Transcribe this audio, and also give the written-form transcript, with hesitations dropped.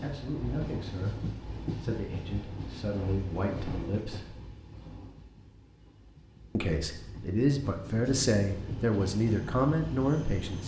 Absolutely nothing, sir, said the agent, suddenly white to the lips. In case, it is but fair to say there was neither comment nor impatience